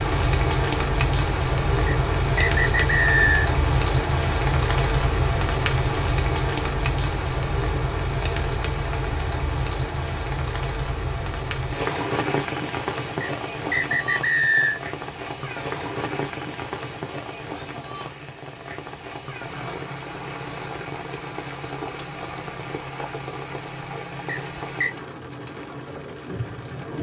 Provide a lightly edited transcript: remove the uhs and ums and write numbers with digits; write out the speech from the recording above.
(no speech)